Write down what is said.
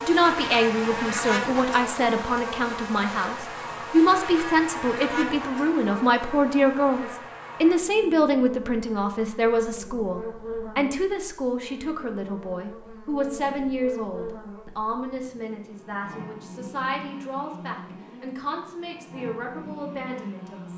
Do not be angry with me, sir, for what I said upon account of my house. You must be sensible it would be the ruin of my poor dear girls. In the same building with the printing office there was a school, and to this school she took her little boy, who was 7 years old. An ominous minute is that in which society draws back and consummates the irreparable abandonment of a